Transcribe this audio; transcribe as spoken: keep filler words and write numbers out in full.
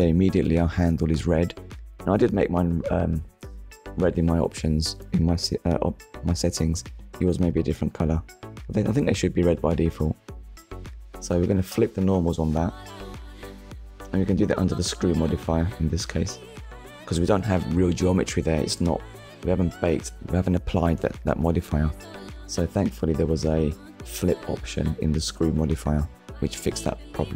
Immediately our handle is red. Now I did make mine um, red in my options, in my, uh, op my settings. Yours may be a different colour. I think they should be red by default. So we're going to flip the normals on that. And we can do that under the screw modifier in this case. Because we don't have real geometry there, it's not, we haven't baked, we haven't applied that, that modifier. So thankfully there was a flip option in the screw modifier, which fixed that problem.